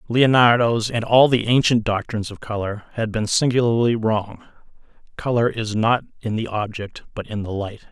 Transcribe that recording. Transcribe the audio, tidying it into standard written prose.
Leonardo's and all the ancient doctrines of color had been singularly wrong. Color is not in the object, but in the light.